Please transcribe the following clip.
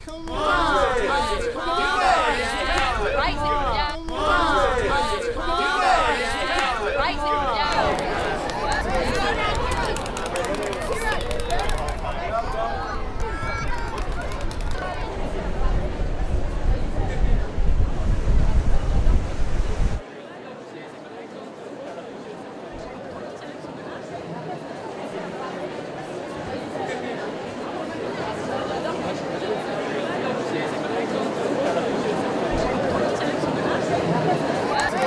Come on!